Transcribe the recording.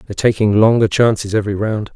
They're taking longer chances every round.